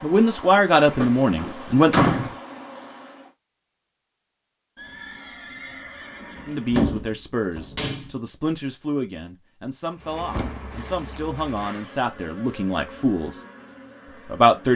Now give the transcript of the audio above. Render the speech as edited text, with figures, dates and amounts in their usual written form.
But when the squire got up in the morning and went to the beams with their spurs, till the splinters flew again, and some fell off, and some still hung on and sat there looking like fools. About